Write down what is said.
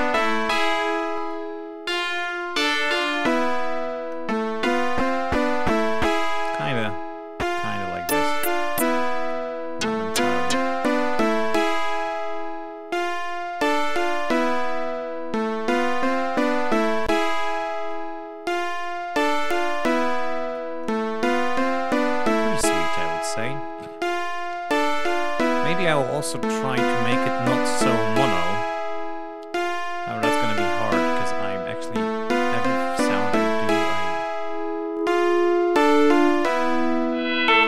Kinda like this. Maybe I will also try to make it not so mono. However, that's gonna be hard because I'm actually every sound I